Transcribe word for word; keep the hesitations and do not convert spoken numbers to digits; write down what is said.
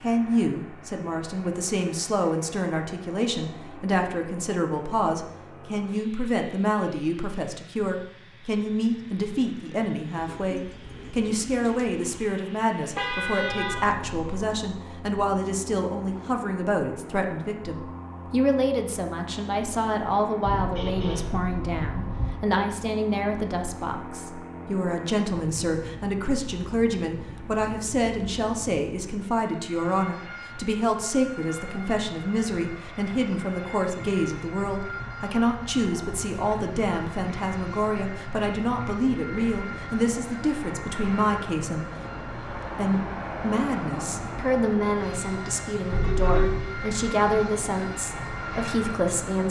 "Can you," said Marston, with the same slow and stern articulation, and after a considerable pause, "can you prevent the malady you profess to cure? Can you meet and defeat the enemy halfway? Can you scare away the spirit of madness before it takes actual possession, and while it is still only hovering about its threatened victim?" You related so much, and I saw it all the while the rain was pouring down, and I standing there with the dust-box. "You are a gentleman, sir, and a Christian clergyman. What I have said and shall say is confided to your honour, to be held sacred as the confession of misery, and hidden from the coarse gaze of the world. I cannot choose but see all the damned phantasmagoria, but I do not believe it real, and this is the difference between my case and... and madness." I heard the men I sent disputing at the door, and she gathered the sense of Heathcliff's answer.